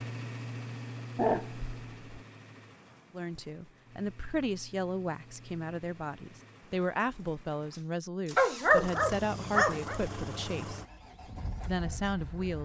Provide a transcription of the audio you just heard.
learned to, and the prettiest yellow wax came out of their bodies. They were affable fellows and resolute, but had set out hardly equipped for the chase. Then a sound of wheels